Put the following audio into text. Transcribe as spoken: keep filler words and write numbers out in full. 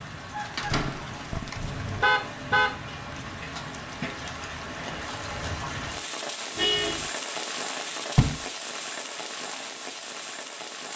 (no speech)